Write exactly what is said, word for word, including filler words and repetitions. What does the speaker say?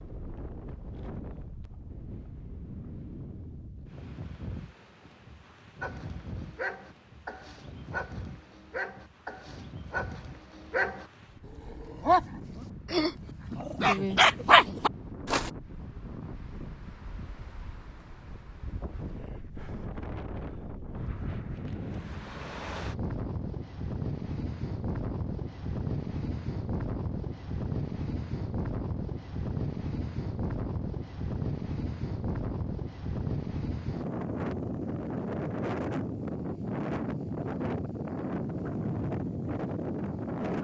(no speech)